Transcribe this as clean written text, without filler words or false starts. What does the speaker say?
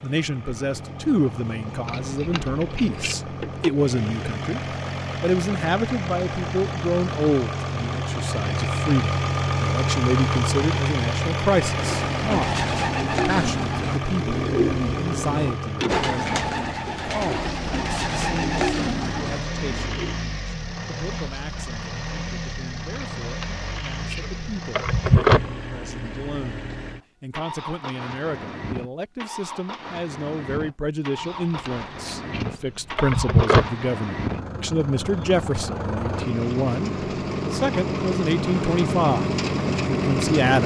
The nation possessed two of the main causes of internal peace. It was a new country, but it was inhabited by a people grown old in the exercise of freedom. The election may be considered as a national crisis, the passions of the people, the anxiety of the agitation. The political maxim became therefore the mass of the people, the president alone. And consequently in America, the elective system has no very prejudicial influence on the fixed principles of the government. The election of Mr. Jefferson in 1801, the second was in 1825, Quincy Adams.